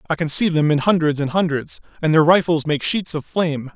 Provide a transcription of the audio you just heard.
I can see them in hundreds and hundreds, and their rifles make sheets of flame.